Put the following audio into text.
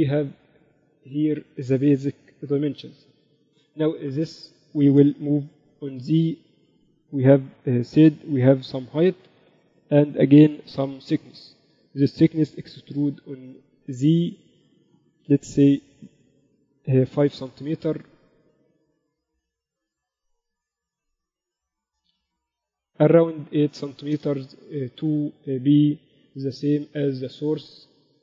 We have here the basic dimensions. Now this we will move on the, we have said we have some height and again some thickness. This thickness extrude on the, let's say 5 centimeter around 8 centimeters to be the same as the source